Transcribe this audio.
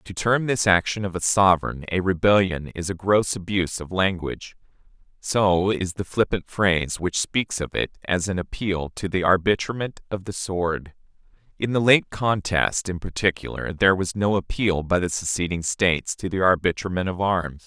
To term this action of a sovereign a rebellion is a gross abuse of language. So is the flippant phrase which speaks of it as an appeal to the arbitrament of the sword. In the late contest, in particular, there was no appeal by the seceding states to the arbitrament of arms.